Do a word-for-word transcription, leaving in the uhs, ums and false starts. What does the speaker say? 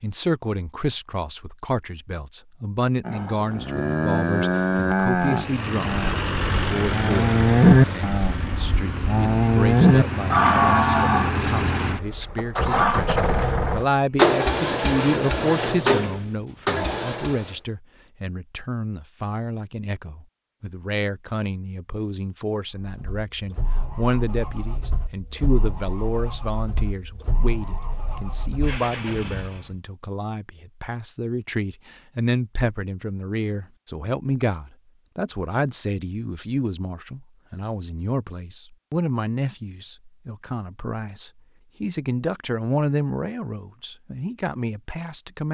encircled and crisscrossed with cartridge belts, abundantly garnished with revolvers, and copiously drunk with board things on the street, being braced up by his inexplicable time of his spiritual depression, will I be executed a fortissimo note from his upper register, and return the fire like an echo. With rare cunning the opposing force in that direction, one of the deputies and two of the valorous volunteers waited, concealed by beer barrels, until Calliope had passed the retreat, and then peppered him from the rear. So help me God, that's what I'd say to you if you was marshal, and I was in your place. One of my nephews, Elkanah Price, he's a conductor on one of them railroads, and he got me a pass to come